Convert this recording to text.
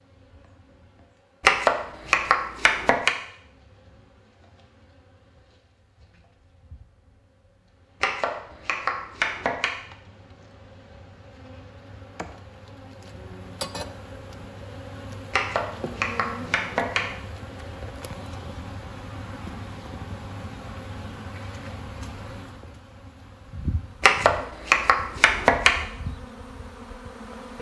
(no speech)